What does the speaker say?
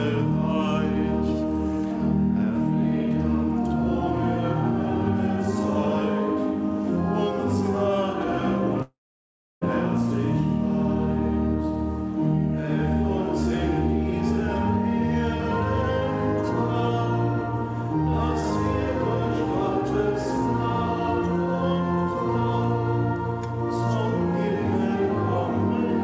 (no speech)